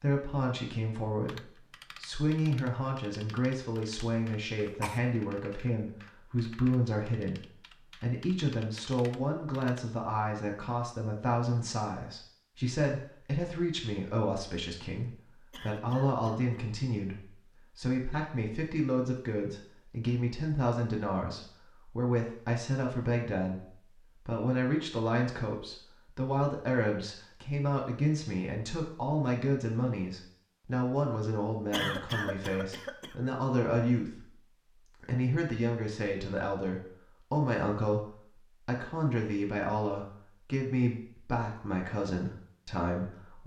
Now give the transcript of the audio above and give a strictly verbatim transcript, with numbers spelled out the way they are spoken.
Thereupon she came forward, swinging her haunches and gracefully swaying the shape, the handiwork of him whose boons are hidden, and each of them stole one glance of the eyes that cost them a thousand sighs. She said, "It hath reached me, O auspicious king, that Ala al-Din continued. So he packed me fifty loads of goods, and gave me ten thousand dinars, wherewith I set out for Baghdad. But when I reached the Lion's Copse, the wild Arabs came out against me and took all my goods and monies. Now one was an old man of comely face, and the other a youth. And he heard the younger say to the elder, 'O my uncle, I conjure thee by Allah, give me back my cousin.' Time